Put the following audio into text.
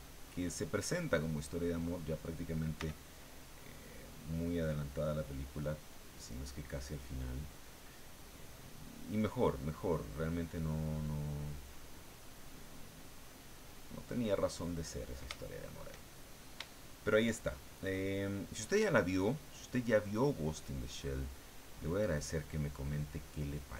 que se presenta como historia de amor ya prácticamente muy adelantada la película, si no es que casi al final. Y mejor, realmente no tenía razón de ser esa historia de amor ahí. Pero ahí está. Si usted ya la vio, si usted ya vio Ghost in the Shell, le voy a agradecer que me comente qué le